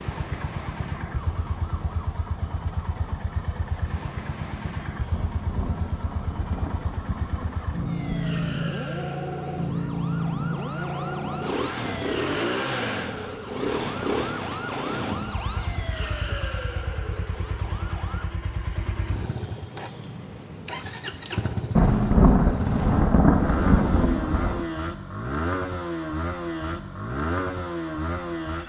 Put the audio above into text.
(no speech)